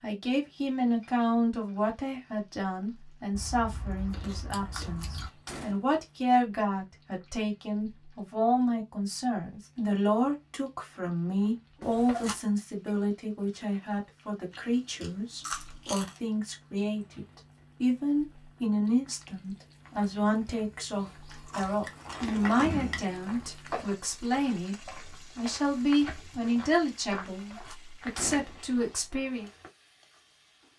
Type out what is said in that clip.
I gave him an account of what I had done and suffered in his absence, and what care God had taken of all my concerns. The Lord took from me all the sensibility which I had for the creatures or things created, even in an instant, as one takes off thereof. In my attempt to explain it, I shall be unintelligible, except to experience.